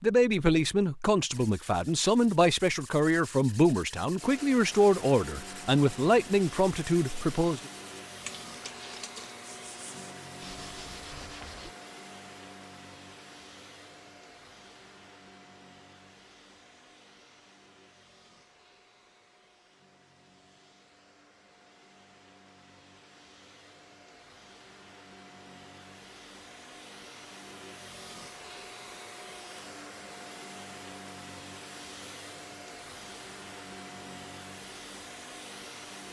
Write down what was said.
The baby policeman, Constable McFadden, summoned by special courier from Boomerstown, quickly restored order and with lightning promptitude proposed...